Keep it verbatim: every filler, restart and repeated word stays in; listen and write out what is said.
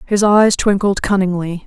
His eyes twinkled cunningly.